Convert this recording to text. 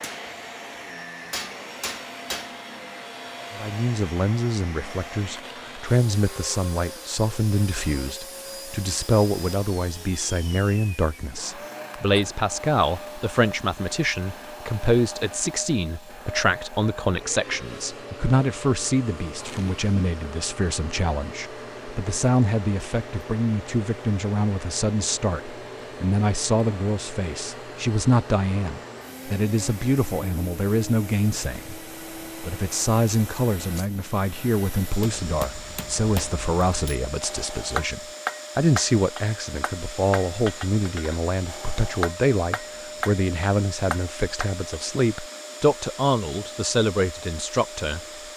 By means of lenses and reflectors, transmit the sunlight softened and diffused to dispel what would otherwise be Cimmerian darkness. Blaise Pascal, the French mathematician, composed at 16 a tract on the conic sections. I could not at first see the beast from which emanated this fearsome challenge, but the sound had the effect of bringing the two victims around with a sudden start, and then I saw the girl's face. She was not Diane. That it is a beautiful animal there is no gainsaying, but if its size and colors are magnified here within Pellucidar, so is the ferocity of its disposition. I didn't see what accident could befall a whole community in a land of perpetual daylight, where the inhabitants had no fixed habits of sleep. Dr. Arnold, the celebrated instructor,